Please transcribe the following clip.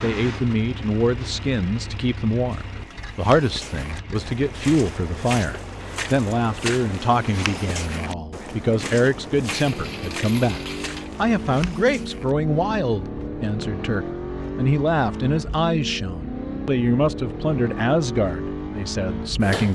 They ate the meat and wore the skins to keep them warm. The hardest thing was to get fuel for the fire. Then laughter and talking began in the hall, because Eric's good temper had come back. "I have found grapes growing wild," answered Turk, and he laughed and his eyes shone. "You must have plundered Asgard," they said, smacking